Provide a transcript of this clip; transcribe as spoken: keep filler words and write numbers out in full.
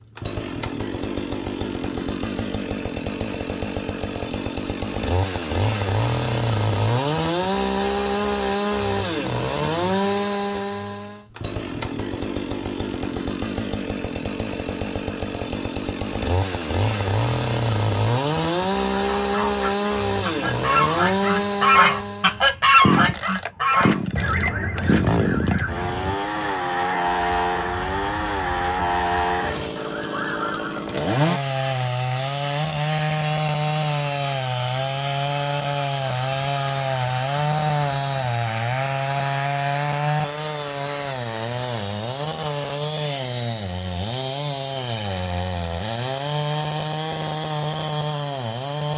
(no speech)